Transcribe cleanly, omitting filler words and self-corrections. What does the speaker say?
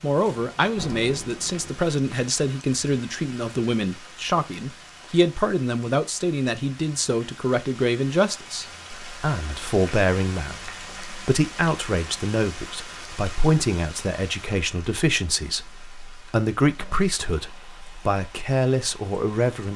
Moreover, I was amazed that since the president had said he considered the treatment of the women shocking, he had pardoned them without stating that he did so to correct a grave injustice. And forbearing man. But he outraged the nobles by pointing out their educational deficiencies, and the Greek priesthood by a careless or irreverent